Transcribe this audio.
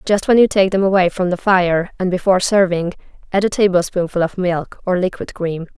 Just when you take them away from the fire and before serving, add a tablespoonful of milk or liquid cream.